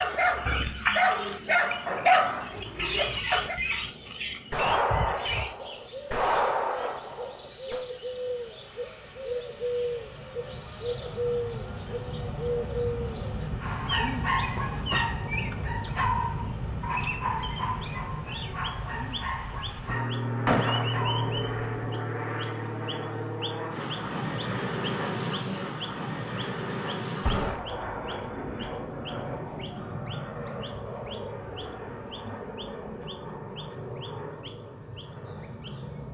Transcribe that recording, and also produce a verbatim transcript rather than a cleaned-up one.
(no speech)